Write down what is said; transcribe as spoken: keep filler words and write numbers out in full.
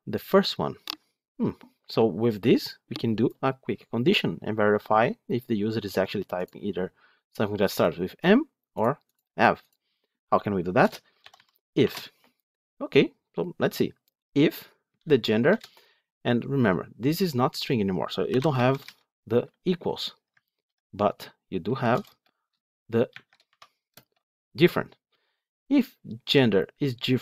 the first one. Hmm. So with this, we can do a quick condition and verify if the user is actually typing either something that starts with M or F. How can we do that? If. Okay, so let's see. If the gender, and remember, this is not string anymore, so you don't have the equals, but you do have the different. If gender is different